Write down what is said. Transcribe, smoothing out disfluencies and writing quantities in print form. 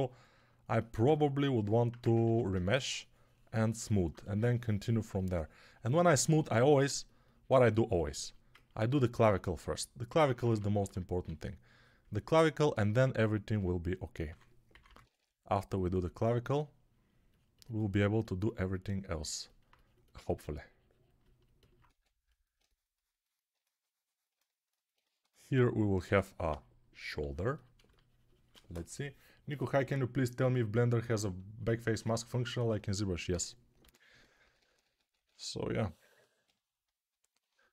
I probably would want to remesh and smooth and then continue from there. And when I smooth, I do the clavicle first. The clavicle is the most important thing. The clavicle, and then everything will be okay. After we do the clavicle, we'll be able to do everything else, hopefully. Here we will have a shoulder. Let's see. Nico, hi, can you please tell me if Blender has a backface mask functional like in ZBrush? Yes. So yeah.